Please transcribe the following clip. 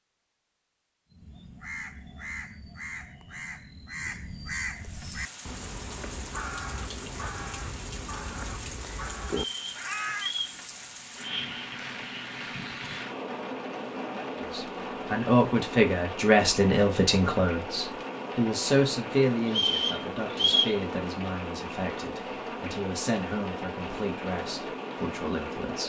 An awkward figure dressed in ill-fitting clothes. He was so severely injured that the doctors feared that his mind was infected, and he was sent home for a complete rest. Cultural influence.